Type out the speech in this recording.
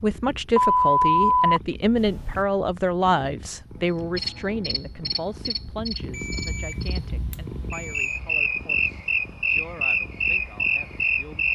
With much difficulty, and at the imminent peril of their lives, they were restraining the convulsive plunges of a gigantic and fiery colored horse. Sure, I don't think I'll have to deal with